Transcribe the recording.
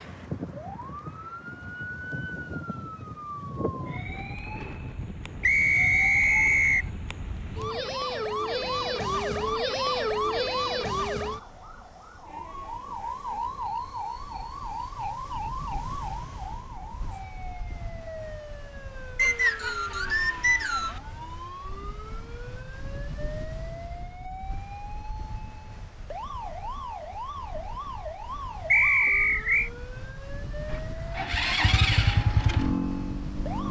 (no speech)